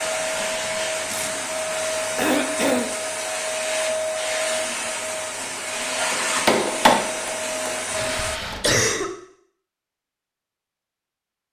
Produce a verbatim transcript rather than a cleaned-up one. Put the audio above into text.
(no speech)